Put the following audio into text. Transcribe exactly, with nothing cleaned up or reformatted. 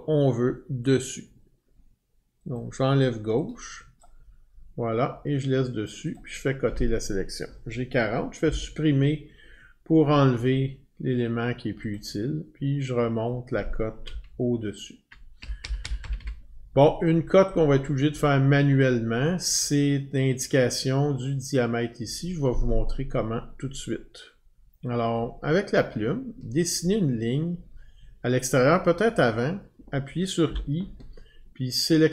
on veut dessus. Donc, j'enlève gauche. Voilà, et je laisse dessus, puis je fais coter la sélection. J'ai quarante, je fais supprimer pour enlever l'élément qui est plus utile, puis je remonte la cote au-dessus. Bon, une cote qu'on va être obligé de faire manuellement, c'est l'indication du diamètre ici. Je vais vous montrer comment tout de suite. Alors, avec la plume, dessinez une ligne à l'extérieur, peut-être avant, appuyez sur I, puis sélectionnez